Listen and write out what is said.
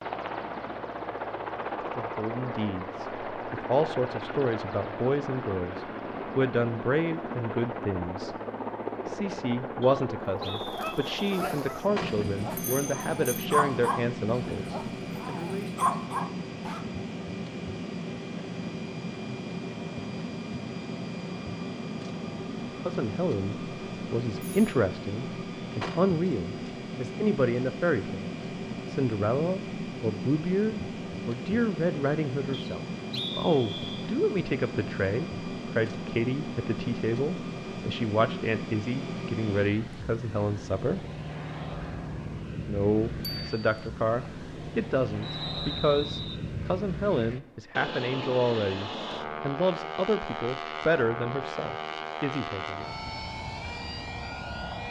of golden deeds, with all sorts of stories about boys and girls who had done brave and good things. Cece wasn't a cousin, but she and the Carr children were in the habit of sharing their aunts and uncles. Cousin Helen was as interesting and unreal as anybody in the fairy tales, Cinderella, or Bluebeard, or dear Red Riding Hood herself. "Oh, do let me take up the tray," cried Katie at the tea table, as she watched Aunt Izzy getting ready Cousin Helen's supper. "No," said Dr. Carr, "it doesn't, because Cousin Helen is half an angel already, and loves other people better than herself," Izzy told her.